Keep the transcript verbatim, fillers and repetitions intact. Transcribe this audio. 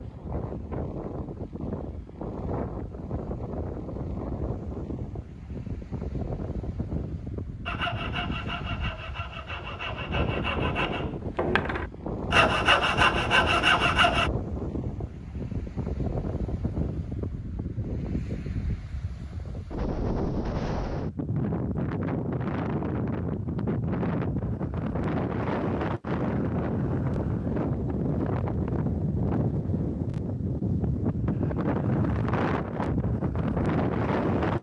(no speech)